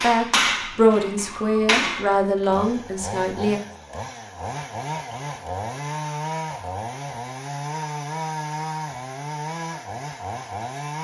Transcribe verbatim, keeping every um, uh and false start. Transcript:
back, broad and square, rather long and slightly up.